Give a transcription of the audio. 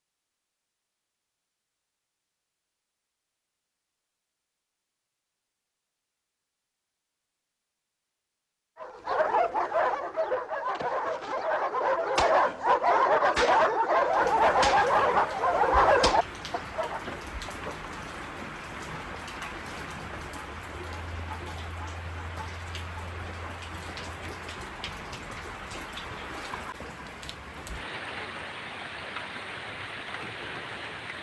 (no speech)